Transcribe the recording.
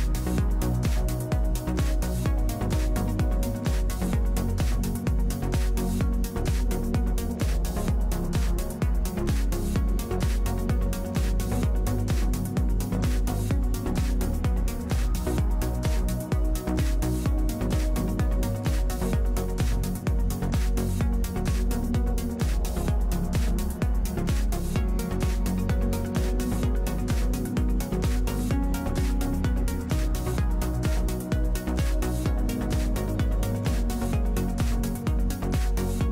(no speech)